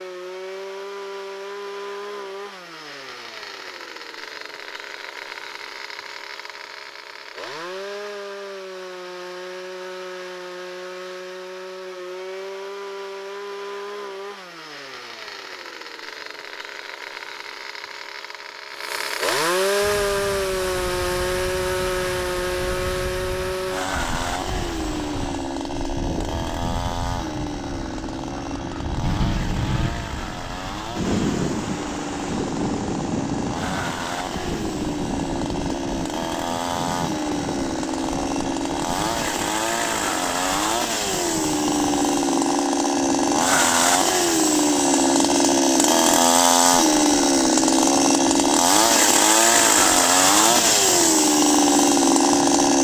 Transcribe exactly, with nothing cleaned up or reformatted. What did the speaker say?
(no speech)